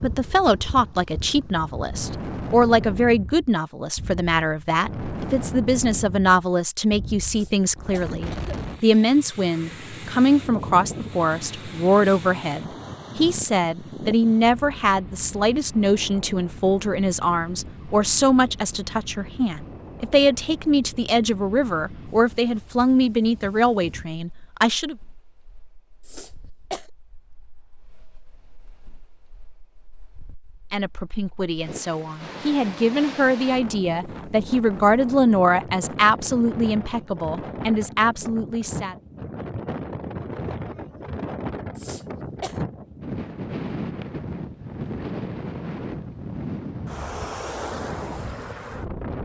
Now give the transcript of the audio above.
But the fellow talked like a cheap novelist, or like a very good novelist for the matter of that, if it's the business of a novelist to make you see things clearly. The immense wind, coming from across the forest, roared overhead. He said that he never had the slightest notion to enfold her in his arms, or so much as to touch her hand. If they had taken me to the edge of a river, or if they had flung me beneath a railway train, I should have... and a propinquity and so on. He had given her the idea that he regarded Leonora as absolutely impeccable and as absolutely